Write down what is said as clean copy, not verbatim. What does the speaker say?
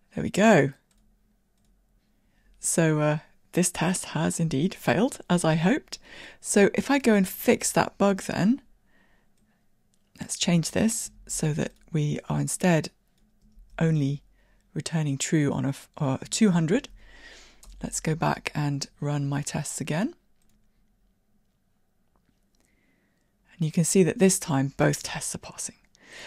There we go. So this test has indeed failed, as I hoped. So if I go and fix that bug then, let's change this so that we are instead only returning true on a 200. Let's go back and run my tests again. And you can see that this time both tests are passing.